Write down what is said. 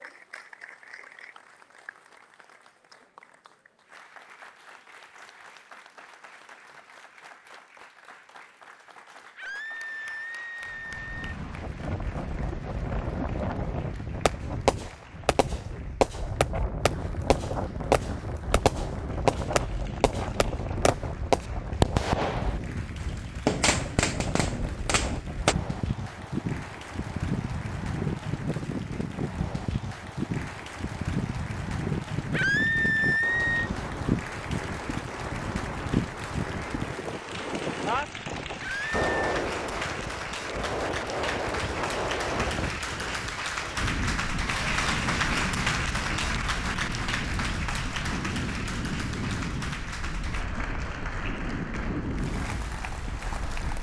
(no speech)